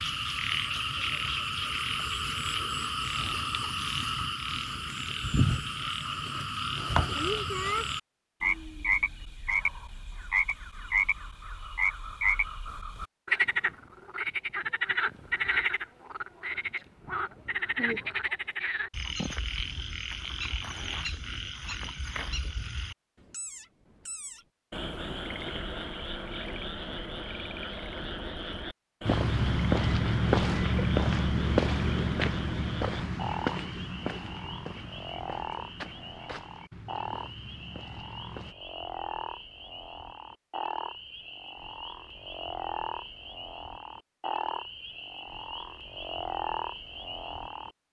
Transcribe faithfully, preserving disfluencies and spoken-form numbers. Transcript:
(no speech)